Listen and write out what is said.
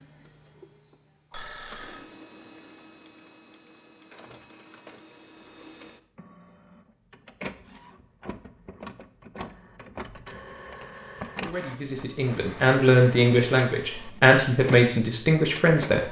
Already visited England and learned the English language, and he had made some distinguished friends there.